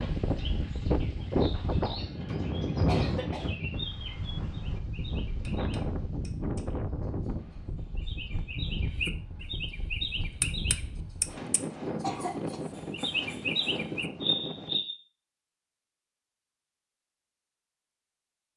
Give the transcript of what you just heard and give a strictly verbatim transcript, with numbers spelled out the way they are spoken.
(no speech)